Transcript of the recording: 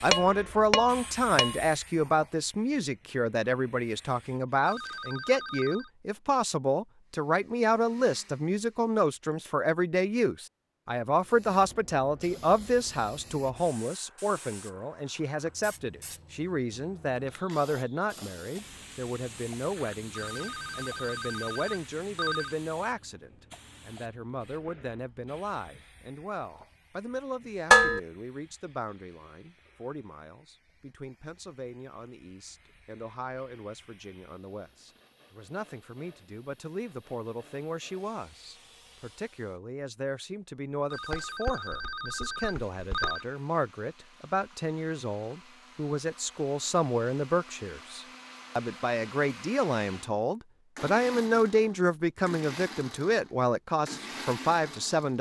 I've wanted for a long time to ask you about this music cure that everybody is talking about and get you, if possible, to write me out a list of musical nostrums for everyday use. I have offered the hospitality of this house to a homeless orphan girl, and she has accepted it. She reasoned that if her mother had not married, there would have been no wedding journey, and if there had been no wedding journey, there would have been no accident, and that her mother would then have been alive and well. By the middle of the afternoon, we reached the boundary line, 40 miles, between Pennsylvania on the east and Ohio and West Virginia on the west. There was nothing for me to do but to leave the poor little thing where she was, particularly as there seemed to be no other place for her. Mrs. Kendall had a daughter, Margaret, about 10 years old, who was at school somewhere in the Berkshires. But by a great deal, I am told, but I am in no danger of becoming a victim to it while it costs from $5 to $7